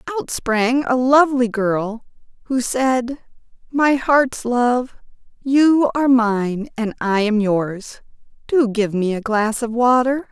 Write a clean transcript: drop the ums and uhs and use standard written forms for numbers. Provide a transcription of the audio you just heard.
out sprang a lovely girl, who said, "My heart's love, you are mine and I am yours. Do give me a glass of water."